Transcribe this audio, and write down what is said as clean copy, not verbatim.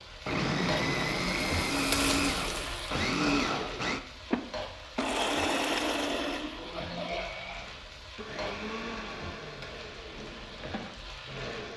(no speech)